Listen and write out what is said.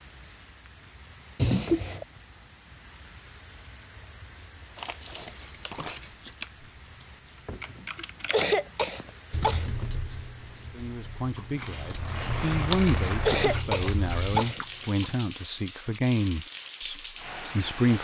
Was quite a big lad, he one day took his bow and arrow and went out to seek for game. In spring